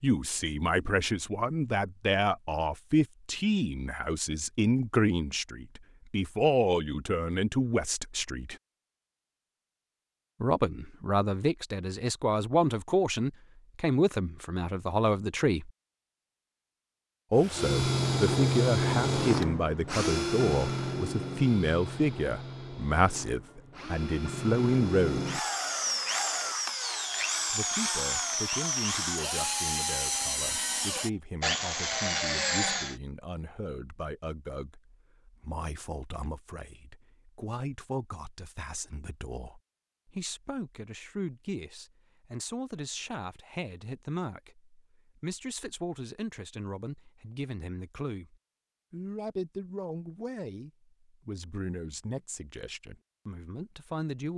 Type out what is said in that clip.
You see, my precious one, that there are 15 houses in Green Street before you turn into West Street. Robin, rather vexed at his esquire's want of caution, came with him from out of the hollow of the tree. Also, the figure half hidden by the cupboard door was a female figure, massive and in flowing robes. The keeper pretending to be adjusting the bear's collar, which gave him an opportunity of whispering unheard by Uggug, "My fault, I'm afraid. Quite forgot to fasten the door." He spoke at a shrewd guess, and saw that his shaft had hit the mark. Mistress Fitzwalter's interest in Robin had given him the clue. "Rub it the wrong way," was Bruno's next suggestion. Movement to find the jewel